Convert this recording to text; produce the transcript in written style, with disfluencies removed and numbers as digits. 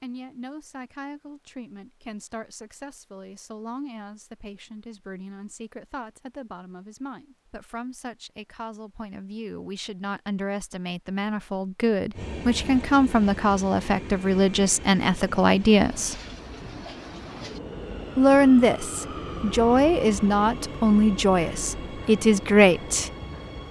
and yet no psychiatrical treatment can start successfully so long as the patient is brooding on secret thoughts at the bottom of his mind. But from such a causal point of view, we should not underestimate the manifold good which can come from the causal effect of religious and ethical ideas. Learn this: joy is not only joyous, it is great.